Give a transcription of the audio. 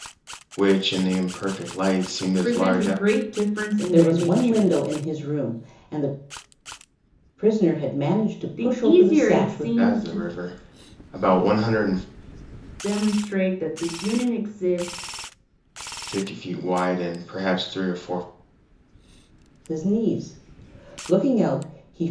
which in the imperfect light seemed as large as... There was one window in his room, and the prisoner had managed to push open the sash as the river. About 100... Demonstrate that the unit exists 50 feet wide and perhaps 3 or 4. His knees. Looking out,